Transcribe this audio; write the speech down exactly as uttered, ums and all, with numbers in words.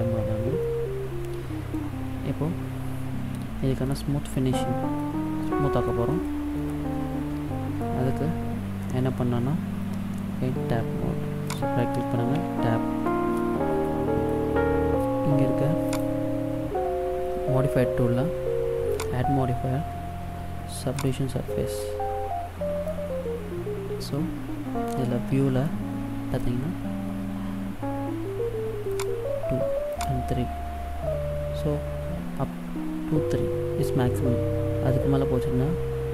model. இப்போ இதுக்கான smooth finishing smooth ஆக்க போகிறோம். அதுக்கு என்ன பண்ணோன்னா டேப் மோட் ரைட் கிளிக் பண்ணுங்கள். டேப் இங்கே இருக்க modified டூலில் add modifier subdivision surface. So இதில் வியூவில் பார்த்தீங்கன்னா two and three. So up two three is maximum. அதுக்கு மேலே போச்சுன்னா